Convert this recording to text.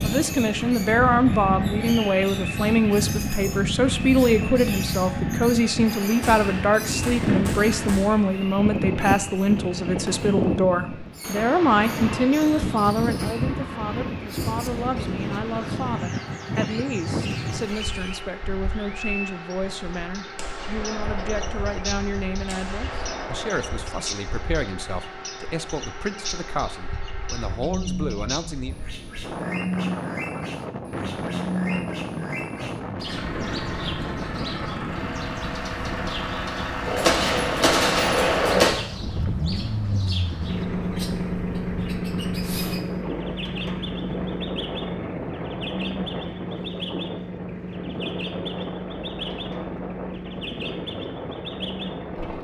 Of this commission, the bare-armed Bob leading the way with a flaming wisp of paper so speedily acquitted himself that Cozy seemed to leap out of a dark sleep and embrace them warmly the moment they passed the lintels of its hospitable door. There am I, continuing with Father and holding to Father because Father loves me and I love Father. At least, said Mr. Inspector with no change of voice or manner, you will not object to write down your name and address? The sheriff was fussily preparing himself to escort the prince to the castle when the horns blew, announcing the...